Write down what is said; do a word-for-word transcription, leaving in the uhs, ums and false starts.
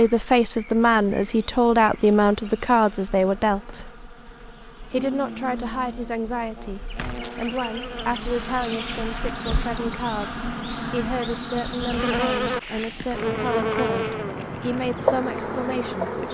the face of the man as he told out the amount of the cards as they were dealt. He did not try to hide his anxiety, and when, after the telling of some six or seven cards, he heard a certain number named and a certain colour called, he made some exclamation which